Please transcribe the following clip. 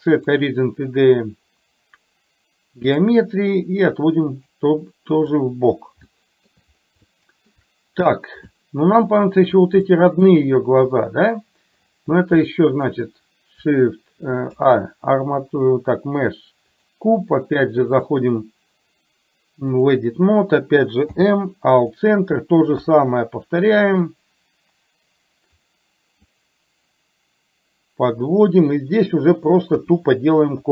C-Horizon 3D геометрии и отводим тоже в бок. Так, ну нам понадобятся еще вот эти родные ее глаза, да? Но это еще значит Shift-A, арматуру, так, Mesh, Cube, опять же заходим в Edit Mode, опять же M, Alt Center, то же самое повторяем. Подводим и здесь уже просто тупо делаем